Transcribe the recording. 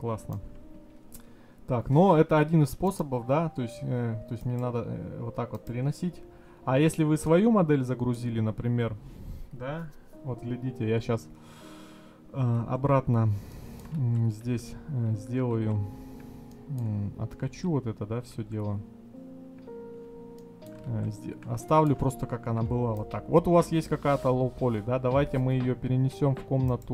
Классно. Так, но это один из способов, да, то есть мне надо вот так вот переносить. А если вы свою модель загрузили, например, да, вот глядите, я сейчас обратно здесь сделаю, откачу вот это, да, все дело. Оставлю просто как она была, вот так. Вот у вас есть какая-то low poly, да, давайте мы ее перенесем в комнату